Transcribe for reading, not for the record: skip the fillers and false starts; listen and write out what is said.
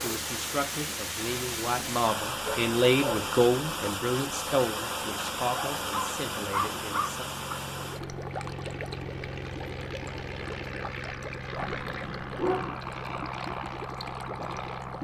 It was constructed of gleaming white marble, inlaid with gold and brilliant stones which sparkled and scintillated in the sun.